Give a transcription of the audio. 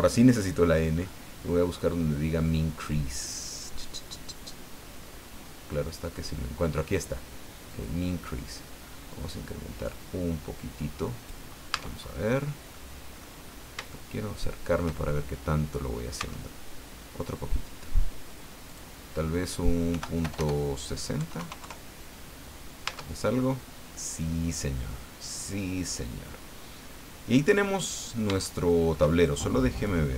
Ahora sí necesito la N. Voy a buscar donde diga Mincrease. Claro está que si lo encuentro. Aquí está. Okay, Mincrease. Vamos a incrementar un poquitito. Vamos a ver. Quiero acercarme para ver qué tanto lo voy haciendo. Otro poquitito. Tal vez un .60. ¿Es algo? Sí, señor. Sí, señor. Y ahí tenemos nuestro tablero. Solo déjeme ver.